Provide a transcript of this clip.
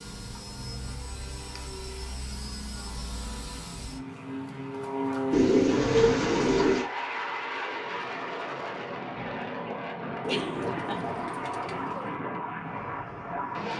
(no speech)